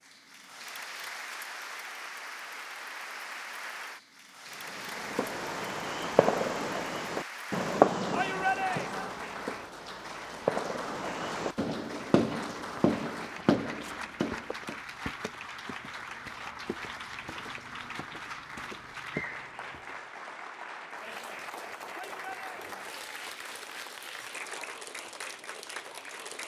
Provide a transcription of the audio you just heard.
(no speech)